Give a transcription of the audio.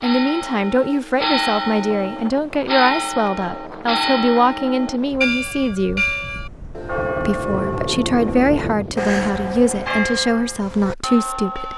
In the meantime, don't you fret yourself, my dearie, and don't get your eyes swelled up, else he'll be walking into me when he sees you. Before, but she tried very hard to learn how to use it and to show herself not too stupid.